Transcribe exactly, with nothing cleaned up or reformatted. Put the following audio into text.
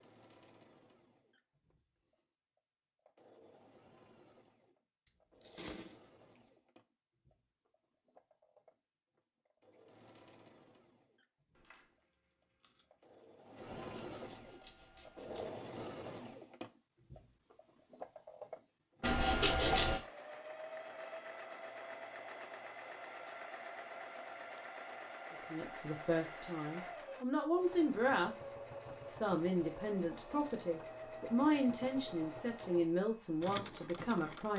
It for the first time. I'm not once in Brass, some independent property, but my intention in settling in Milton was to become a private